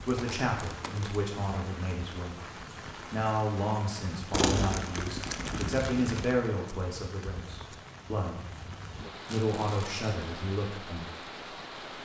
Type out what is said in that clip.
was the chapel into which Otto had made his way, now long since fallen out of use, excepting as a burial place of the race, blood. Little Otto shuddered as he looked upon it.